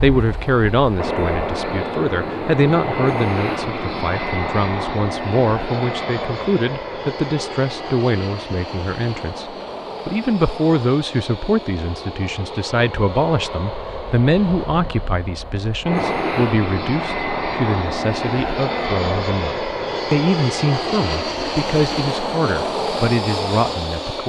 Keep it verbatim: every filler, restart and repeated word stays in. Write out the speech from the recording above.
They would have carried on this duenna dispute further, had they not heard the notes of the fife and drums once more, from which they concluded that the distressed duenna was making her entrance. But even before those who support these institutions decide to abolish them, the men who occupy these positions will be reduced to the necessity of throwing them up. They even seem firmer, because it is harder, but it is rotten at the core.